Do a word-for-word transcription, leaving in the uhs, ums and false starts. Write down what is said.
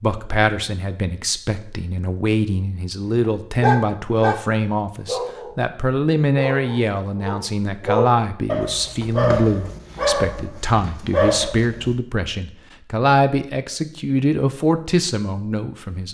Buck Patterson had been expecting and awaiting in his little ten by twelve frame office that preliminary yell announcing that Calliope was feeling blue. Expected time to his spiritual depression. Calliope executed a fortissimo note from his